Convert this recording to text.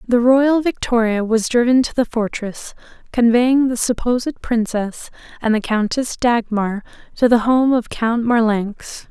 The Royal Victoria was driven to the fortress, conveying the supposed princess and the Countess Dagmar to the home of Count Marlanx.